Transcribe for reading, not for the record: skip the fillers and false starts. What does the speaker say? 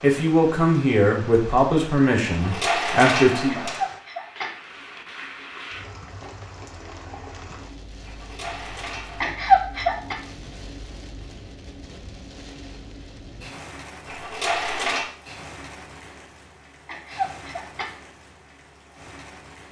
If you will come here with Papa's permission, after tea...